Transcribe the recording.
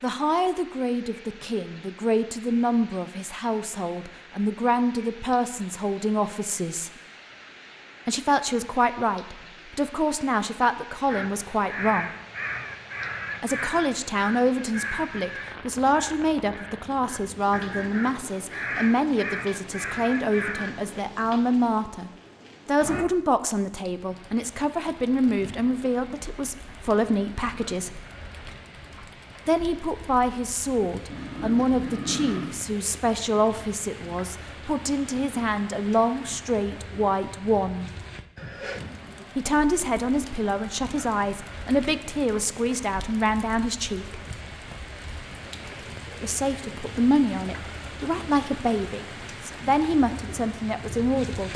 The higher the grade of the king, the greater the number of his household, and the grander the persons holding offices. And she felt she was quite right, but of course now she felt that Colin was quite wrong. As a college town, Overton's public was largely made up of the classes rather than the masses, and many of the visitors claimed Overton as their alma mater. There was a wooden box on the table, and its cover had been removed and revealed that it was full of neat packages. Then he put by his sword, and one of the chiefs, whose special office it was, put into his hand a long, straight, white wand. He turned his head on his pillow and shut his eyes, and a big tear was squeezed out and ran down his cheek. It was safe to put the money on it. He wept like a baby. Then he muttered something that was inaudible.